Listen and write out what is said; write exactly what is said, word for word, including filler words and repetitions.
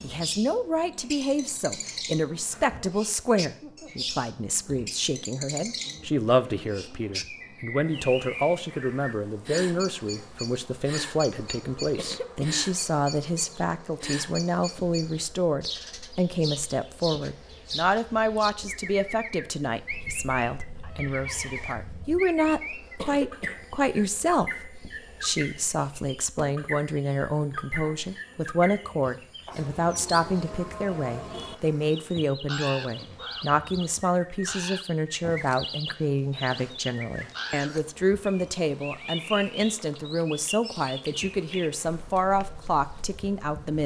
He has no right to behave so in a respectable square, replied Miss Greaves, shaking her head. She loved to hear of Peter, and Wendy told her all she could remember in the very nursery from which the famous flight had taken place. Then she saw that his faculties were now fully restored, and came a step forward. Not if my watch is to be effective tonight, he smiled, and rose to depart. You were not quite, quite yourself, she softly explained, wondering at her own composure. With one accord, and without stopping to pick their way, they made for the open doorway, knocking the smaller pieces of furniture about and creating havoc generally, and withdrew from the table, and for an instant the room was so quiet that you could hear some far-off clock ticking out the minutes.